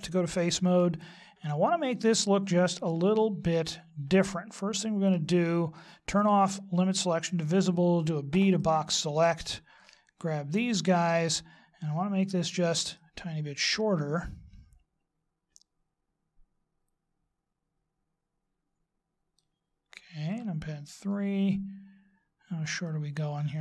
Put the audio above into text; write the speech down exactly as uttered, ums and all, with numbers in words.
to go to face mode, and I want to make this look just a little bit different. First thing we're going to do, turn off limit selection to visible, do a B to box select, grab these guys, and I want to make this just a tiny bit shorter. Okay, numpad three. How short are we going here?